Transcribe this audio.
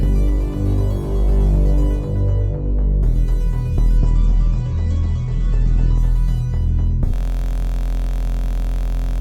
(no speech)